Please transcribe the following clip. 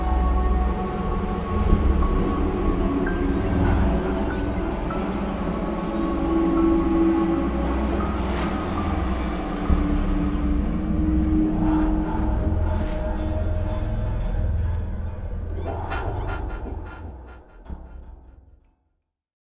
(no speech)